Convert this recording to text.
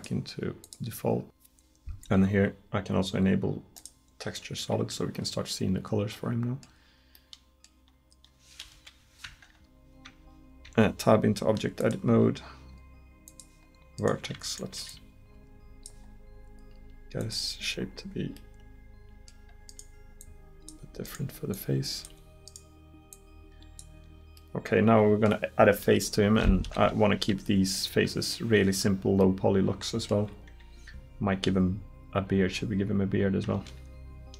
into default. And here I can also enable texture solid so we can start seeing the colors for him now. Tab into object edit mode. Vertex, let's get his shape to be a bit different for the face. Okay, now we're going to add a face to him, and I want to keep these faces really simple, low poly looks as well. Might give him a beard. Should we give him a beard as well?